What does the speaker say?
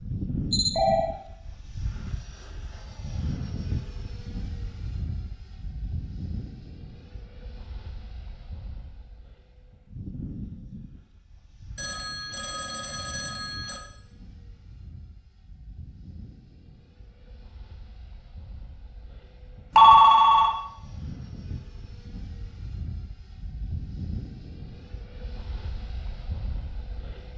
(no speech)